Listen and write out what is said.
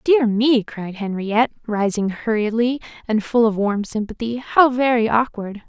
"Dear me," cried Henriette, rising hurriedly and full of warm sympathy. "How very awkward!